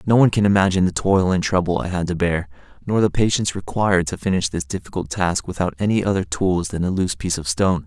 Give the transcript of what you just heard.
No one can imagine the toil and trouble I had to bear, nor the patience required to finish this difficult task without any other tools than a loose piece of stone.